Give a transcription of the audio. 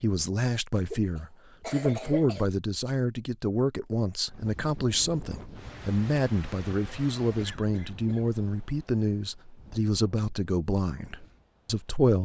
He was lashed by fear, driven forward by the desire to get to work at once and accomplish something, and maddened by the refusal of his brain to do more than repeat the news that he was about to go blind. Of toil